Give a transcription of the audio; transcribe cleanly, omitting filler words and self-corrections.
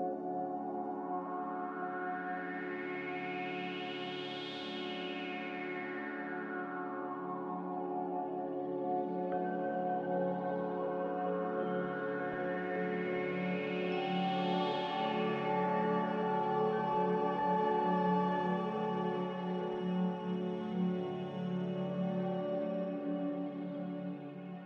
(no speech)